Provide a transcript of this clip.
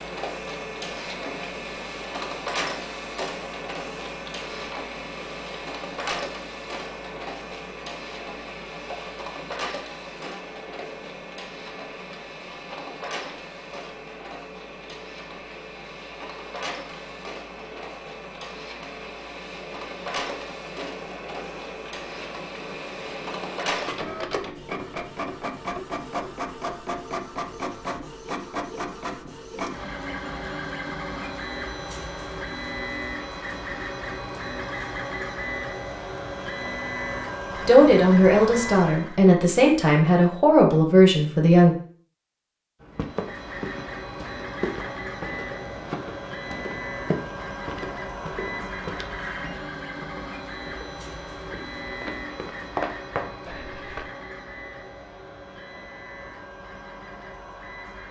Doted on her eldest daughter, and at the same time had a horrible aversion for the young.